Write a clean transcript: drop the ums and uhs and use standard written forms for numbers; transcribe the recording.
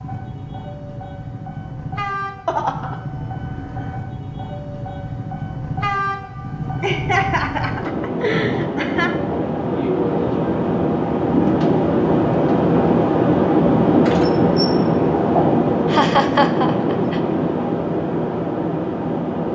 (no speech)